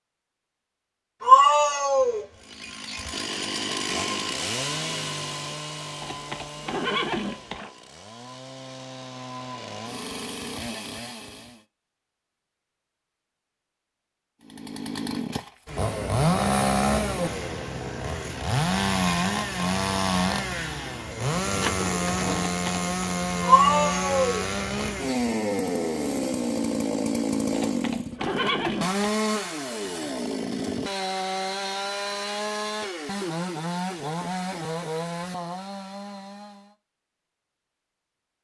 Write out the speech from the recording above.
Oh!